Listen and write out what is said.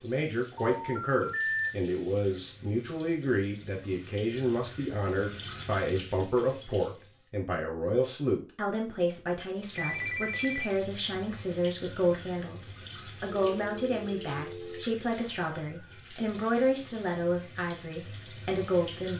The Major quite concurred, and it was mutually agreed that the occasion must be honored by a bumper of port and by a royal salute. Held in place by tiny straps were 2 pairs of shining scissors with gold handles, a gold-mounted emery bat shaped like a strawberry, an embroidery stiletto of ivory, and a gold thimble.